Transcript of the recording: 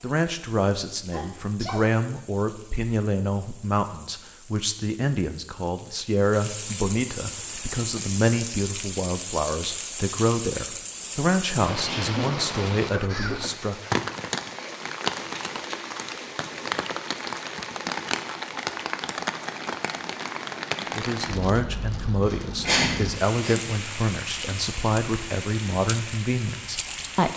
The ranch derives its name from the Graham or Pinaleno mountains which the Indians called Sierra Bonita because of the many beautiful wild flowers that grow there. The ranch house is a one-story adobe structure. It is large and commodious, is elegantly furnished and supplied with every modern convenience.